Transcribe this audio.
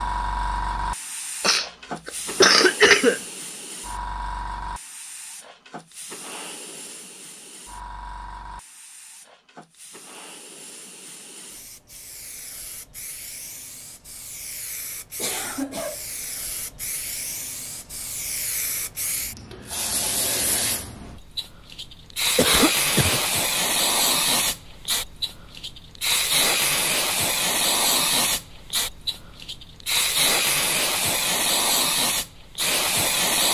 (no speech)